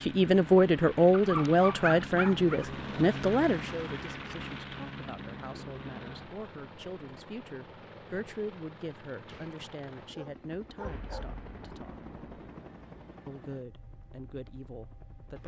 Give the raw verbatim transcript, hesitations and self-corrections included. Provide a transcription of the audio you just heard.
She even avoided her old and well-tried friend Judith, and if the latter showed a disposition to talk about her household matters or her children's future, Gertrude would give her to understand that she had no time to stop to talk. Evil good and good evil, that